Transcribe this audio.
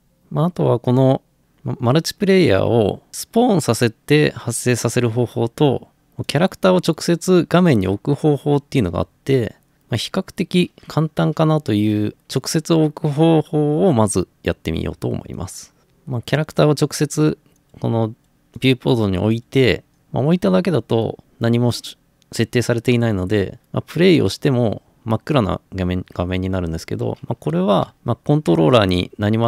あとはこのマルチプレイヤーをスポーンさせて発生させる方法と、キャラクターを直接画面に置く方法っていうのがあって、比較的簡単かなという直接置く方法をまずやってみようと思います。キャラクターを直接このビューポートに置いて、置いただけだと何も設定されていないので、プレイをしても真っ暗な画面になるんですけど、これはコントローラーに何も